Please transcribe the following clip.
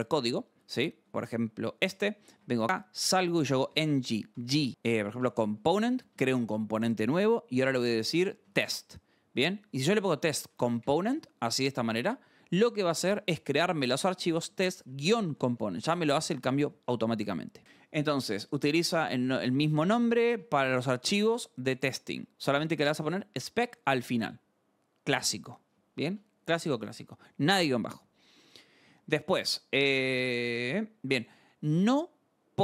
código, ¿sí? Por ejemplo, vengo acá, salgo y yo hago ng, por ejemplo, component, creo un componente nuevo y ahora le voy a decir test, ¿bien? Y si yo le pongo test component, así de esta manera, lo que va a hacer es crearme los archivos test-component. Ya me lo hace el cambio automáticamente. Entonces, utiliza el mismo nombre para los archivos de testing. Solamente que le vas a poner spec al final. Clásico. ¿Bien? Clásico. Nada de guión bajo. Después, bien, no